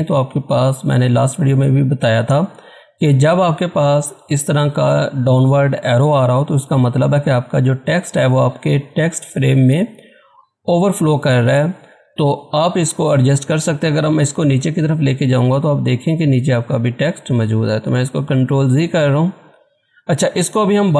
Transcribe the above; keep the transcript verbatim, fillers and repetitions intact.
तो आपके पास मैंने लास्ट वीडियो में भी बताया था कि जब आपके पास इस तरह का डाउनवर्ड एरो आ रहा हो तो इसका मतलब है कि आपका जो टेक्स्ट है वो आपके टेक्स्ट फ्रेम में ओवरफ्लो कर रहा है। तो आप इसको एडजस्ट कर सकते हैं। अगर मैं इसको नीचे की तरफ लेके जाऊंगा तो आप देखें कि नीचे आपका अभी टेक्स्ट मौजूद है। तो मैं इसको कंट्रोल जी कर रहा हूँ। अच्छा, इसको अभी हम